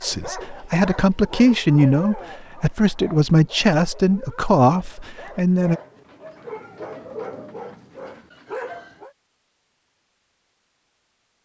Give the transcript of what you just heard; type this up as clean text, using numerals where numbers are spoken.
I had a complication, you know. At first it was my chest and a cough, and then